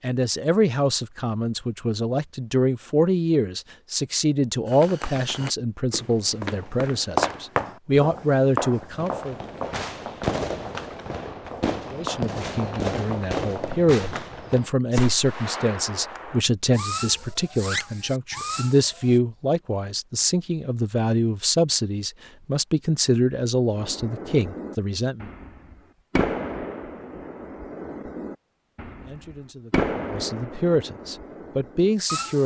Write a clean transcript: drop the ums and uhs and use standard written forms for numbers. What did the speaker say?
and as every House of Commons which was elected during 40 years succeeded to all the passions and principles of their predecessors, we ought rather to account for the population of the kingdom during that whole period than from any circumstances which attended this particular conjuncture. In this view, likewise, the sinking of the value of subsidies must be considered as a loss to the king. The resentment entered into the cause of the Puritans, but being secure